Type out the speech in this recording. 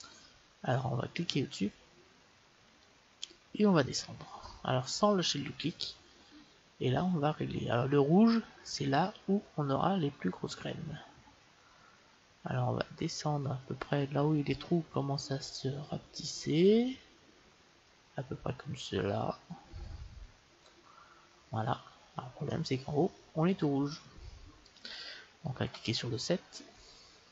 Alors on va cliquer au-dessus et on va descendre. Alors sans lâcher le clic. Et là on va régler. Alors le rouge, c'est là où on aura les plus grosses graines. Alors on va descendre à peu près là où les trous commencent à se rapetisser. À peu près comme cela. Voilà. Alors, le problème c'est qu'en haut, on est tout rouge. Donc on va cliquer sur le 7.